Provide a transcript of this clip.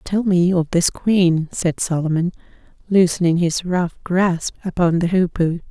"Tell me of this queen," said Solomon, loosening his rough grasp upon the hoopoe.